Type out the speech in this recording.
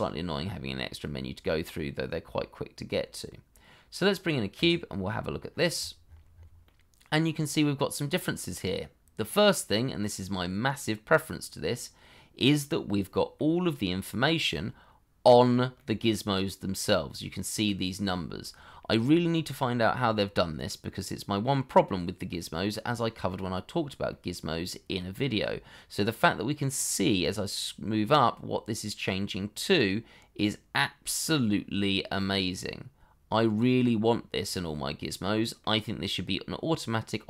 slightly annoying having an extra menu to go through, though they're quite quick to get to. So let's bring in a cube and we'll have a look at this. And you can see we've got some differences here. The first thing, and this is my massive preference to this, is that we've got all of the information on the gizmos themselves. You can see these numbers. I really need to find out how they've done this, because it's my one problem with the gizmos, as I covered when I talked about gizmos in a video. So the fact that we can see as I move up what this is changing to is absolutely amazing. I really want this in all my gizmos. I think this should be an automatic